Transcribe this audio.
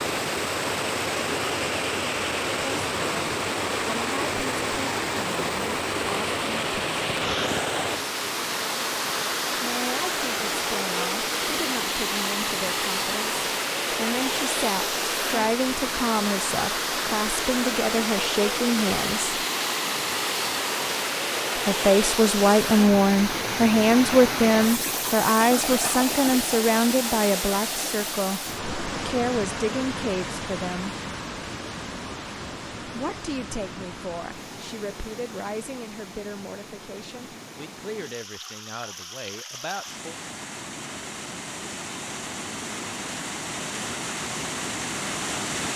And then she sat, striving to calm herself, clasping together her shaking hands. Her face was white and worn, her hands were thin, her eyes were sunken and surrounded by a black circle. Care was digging caves for them. "What do you take me for?" she repeated, rising in her bitter mortification. "We cleared everything out of the way about 4...